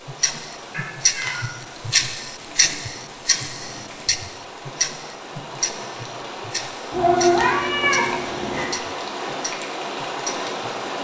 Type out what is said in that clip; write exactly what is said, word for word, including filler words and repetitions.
(no speech)